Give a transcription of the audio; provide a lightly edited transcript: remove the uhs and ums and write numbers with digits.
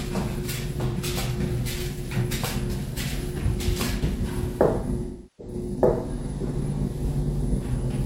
(no speech)